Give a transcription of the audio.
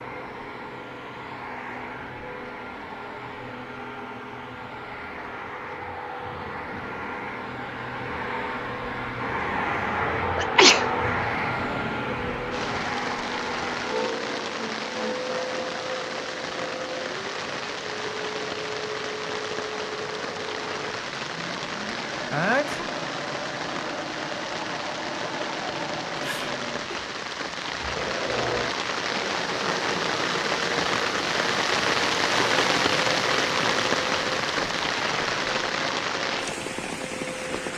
Evet.